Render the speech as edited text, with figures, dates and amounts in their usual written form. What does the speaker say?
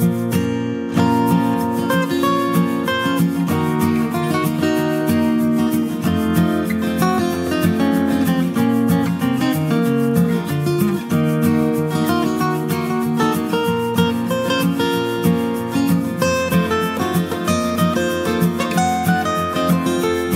(no speech)